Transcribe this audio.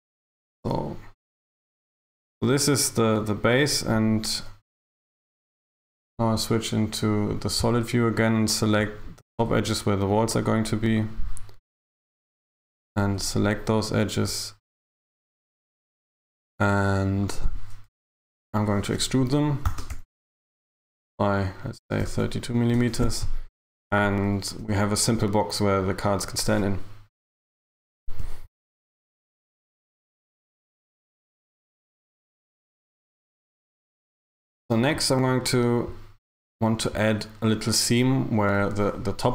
So this is the base, and now I switch into the solid view again and select the top edges where the walls are going to be, and select those edges, and I'm going to extrude them by, let's say, 32 millimeters, and we have a simple box where the cards can stand in. So next I'm going to want to add a little seam where the top